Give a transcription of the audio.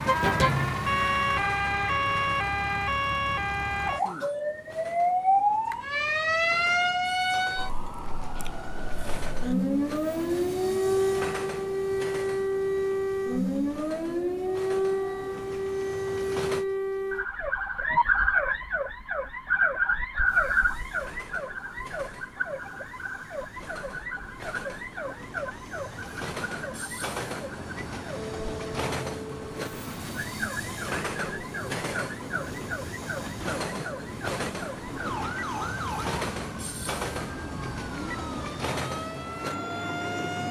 (no speech)